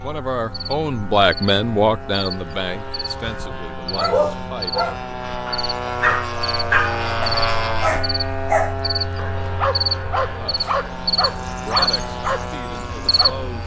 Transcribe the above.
One of our own black men walked down the bank, ostensibly to light his pipe. Braddock's feet into the clothes